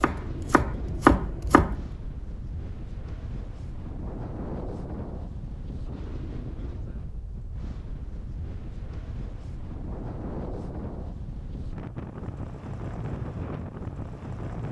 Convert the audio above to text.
(no speech)